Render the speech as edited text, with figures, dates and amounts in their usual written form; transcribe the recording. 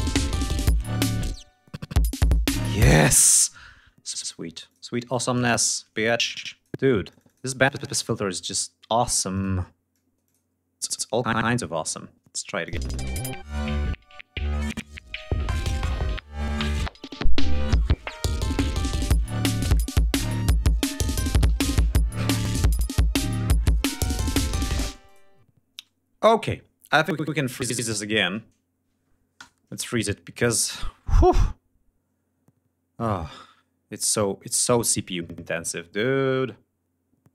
Yes! Sweet. Sweet awesomeness, bitch. Dude, this bandwidth filter is just awesome. It's all kinds of awesome. Let's try it again. Okay, I think we can freeze this again. Let's freeze it because, whew, oh, it's so CPU intensive, dude.